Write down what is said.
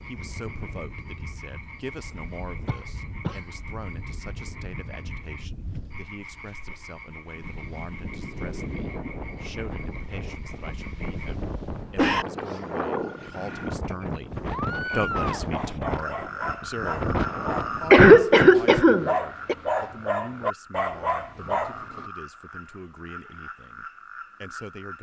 He was so provoked that he said, "Give us no more of this," and was thrown into such a state of agitation that he expressed himself in a way that alarmed and distressed me, showed an impatience that I should leave him, and when he was going away, called to me sternly, "Don't let us meet tomorrow." Sir, all this is wise for war, but the more numerous men are, the more difficult it is for them to agree in anything, and so they are